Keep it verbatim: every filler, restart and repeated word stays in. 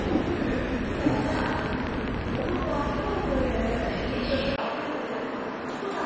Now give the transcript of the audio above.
(no speech)